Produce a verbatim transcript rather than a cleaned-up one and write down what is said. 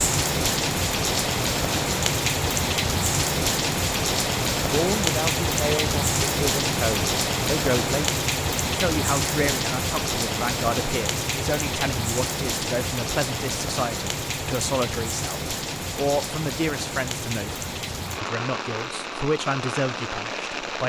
Born without his nails on his wooden toes, no road late. To tell you how dreary and uncomfortable the Vanguard appears is only telling you what it is to go from the pleasantest society to a solitary cell, or from the dearest friends to most, who are not yours, for which I am deservedly punished.